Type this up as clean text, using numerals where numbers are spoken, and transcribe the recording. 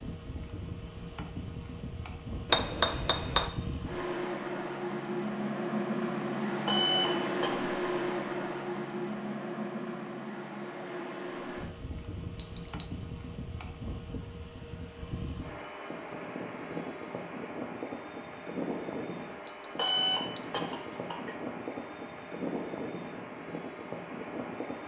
(no speech)